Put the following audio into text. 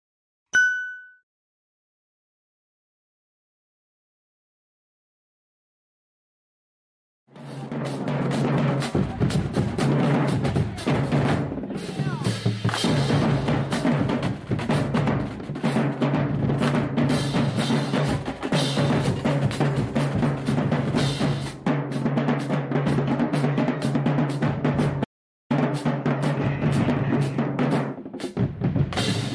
(no speech)